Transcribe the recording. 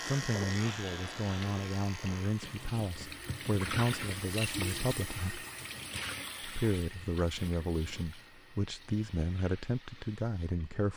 Something unusual was going on around the Mariinsky Palace, where the Council of the Russian Republic met. Period of the Russian Revolution, which these men had attempted to guide and carefully